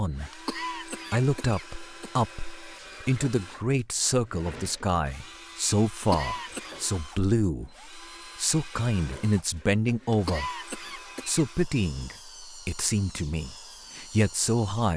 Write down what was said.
I looked up into the great circle of the sky, so far, so blue, so kind in its bending over, so pitying, it seemed to me, yet so high